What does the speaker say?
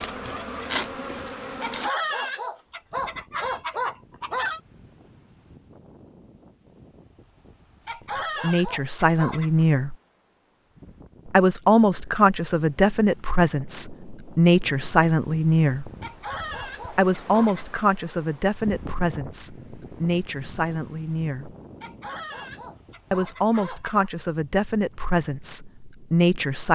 Nature silently near. I was almost conscious of a definite presence. Nature silently near. I was almost conscious of a definite presence. Nature silently near. I was almost conscious of a definite presence. Nature silently near.